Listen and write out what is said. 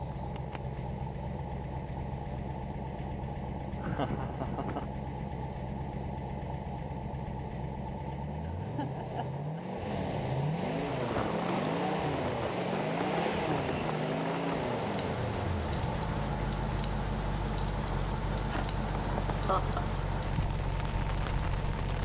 (no speech)